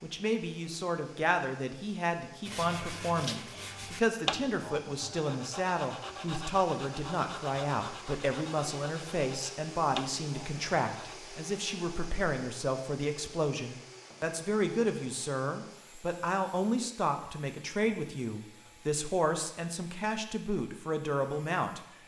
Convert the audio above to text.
which maybe you sort of gather that he had to keep on performing. Because the tenderfoot was still in the saddle, Ruth Tolliver did not cry out, but every muscle in her face and body seemed to contract, as if she were preparing herself for the explosion. "That's very good of you, sir, but I'll only stop to make a trade with you. This horse and some cash to boot for a durable mount,